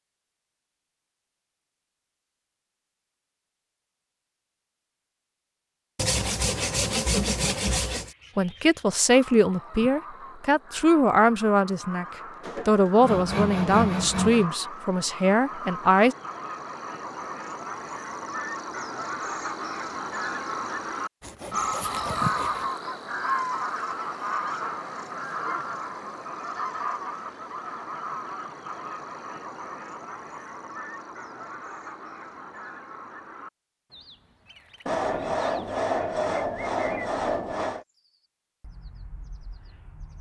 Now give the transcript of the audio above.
When Kit was safely on the pier, Kat threw her arms around his neck, though the water was running down in streams from his hair and eyes.